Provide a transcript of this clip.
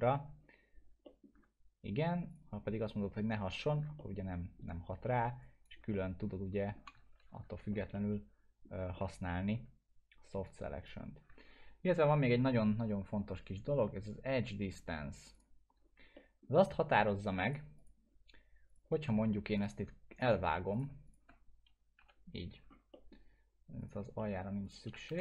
Igen, ha pedig azt mondod, hogy ne hasson, akkor ugye nem hat rá, és külön tudod ugye attól függetlenül használni a Soft Selection-t. Illetve van még egy nagyon-nagyon fontos kis dolog, ez az Edge Distance. Ez azt határozza meg, hogyha mondjuk én ezt itt elvágom, így, ez az aljára nincs szükség.